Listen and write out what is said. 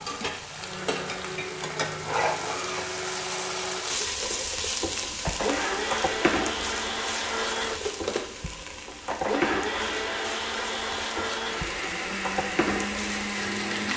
(no speech)